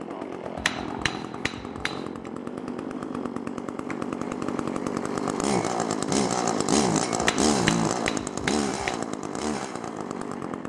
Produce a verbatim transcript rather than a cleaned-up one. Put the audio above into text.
(no speech)